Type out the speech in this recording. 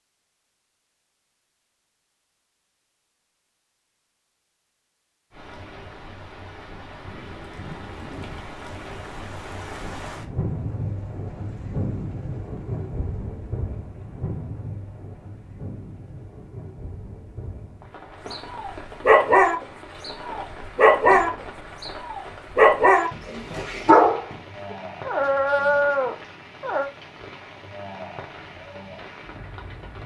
(no speech)